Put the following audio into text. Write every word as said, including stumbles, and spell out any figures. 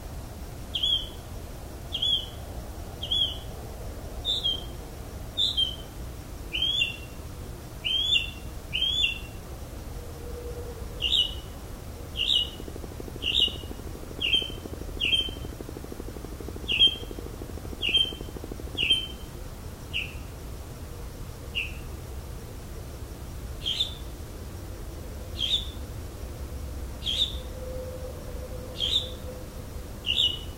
(no speech)